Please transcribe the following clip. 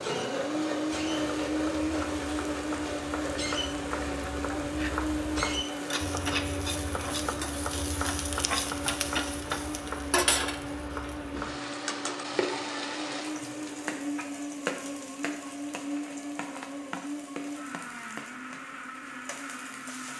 (no speech)